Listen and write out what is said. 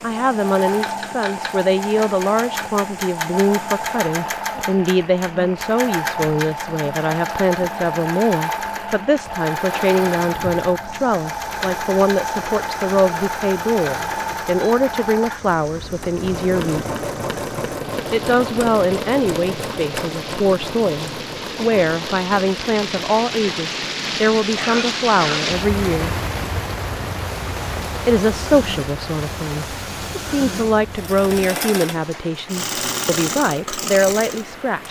I have them on an east fence where they yield a large quantity of bloom for cutting. Indeed, they have been so useful in this way that I have planted several more, but this time for training down to an oak trellis, like the one that supports the row of bouquet doors, in order to bring the flowers within easier reach. It does well in any waste spaces of poor soil, where, by having plants of all ages, there will be some to flower every year. It is a sociable sort of thing. It seems to like to grow near human habitations. To be ripe, they are lightly scratched